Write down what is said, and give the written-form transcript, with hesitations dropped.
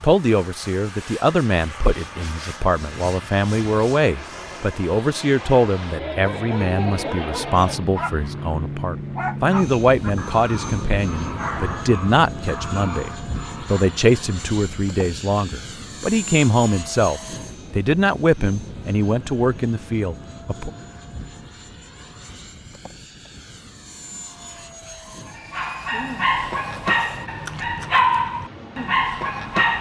told the overseer that the other man put it in his apartment while the family were away. But the overseer told him that every man must be responsible for his own apartment. Finally, the white men caught his companion, but did not catch Monday, though they chased him 2 or 3 days longer. But he came home himself. They did not whip him, and he went to work in the field.